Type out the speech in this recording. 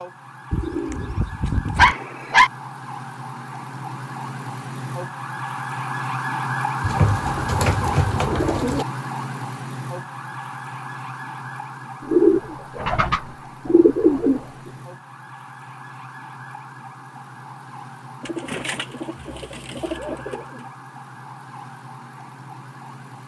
(no speech)